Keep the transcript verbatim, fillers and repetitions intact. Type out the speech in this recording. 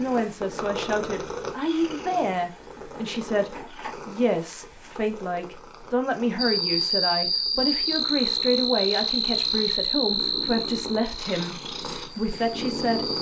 No answer, so I shouted, "Are you there?" And she said, "Yes," faint like. "Don't let me hurry you," said I, "but if you agree straight away I can catch Bruce at home, for I've just left him." With that she said,